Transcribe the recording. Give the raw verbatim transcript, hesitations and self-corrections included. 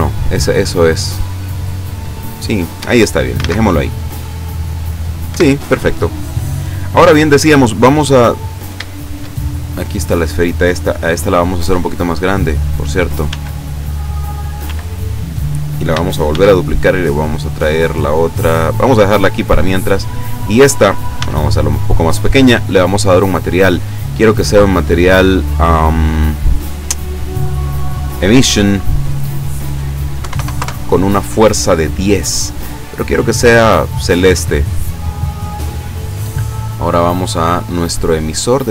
Eso, eso es. Sí, ahí está bien, dejémoslo ahí. Sí, perfecto. Ahora bien, decíamos, vamos a... Aquí está la esferita esta. A esta la vamos a hacer un poquito más grande, por cierto. Y la vamos a volver a duplicar y le vamos a traer la otra. Vamos a dejarla aquí para mientras. Y esta, bueno, vamos a hacerla un poco más pequeña. Le vamos a dar un material. Quiero que sea un material um, Emission, con una fuerza de diez. Pero quiero que sea celeste. Ahora vamos a nuestro emisor de